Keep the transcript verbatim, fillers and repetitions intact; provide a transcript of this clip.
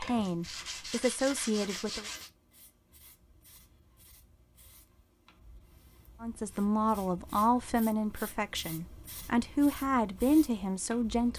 pain is associated with the once as the model of all feminine perfection, and who had been to him so gentle.